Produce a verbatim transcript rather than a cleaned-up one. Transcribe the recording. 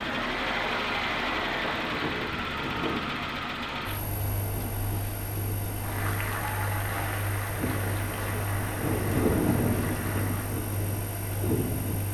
(no speech)